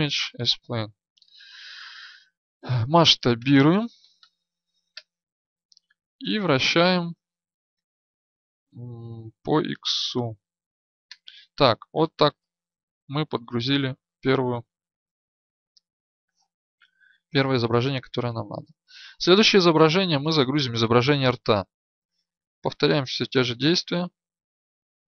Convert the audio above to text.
image as planned. Масштабируем и вращаем по X. Так, вот так мы подгрузили первое изображение, которое нам надо. Следующее изображение мы загрузим изображение рта. Повторяем все те же действия.